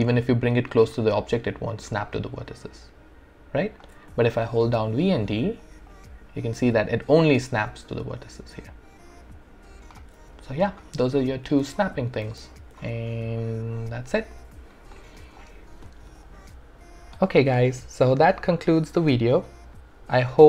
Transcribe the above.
Even if you bring it close to the object, it won't snap to the vertices, right? But if I hold down V and D, you can see that it only snaps to the vertices here. So yeah, those are your two snapping things, and that's it. Okay guys, so that concludes the video. I hope